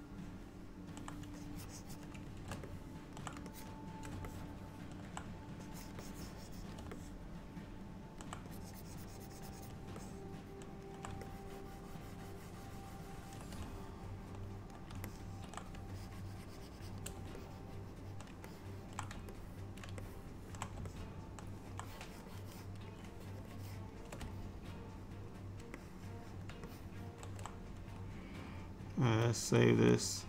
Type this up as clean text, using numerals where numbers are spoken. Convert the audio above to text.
Let's save this.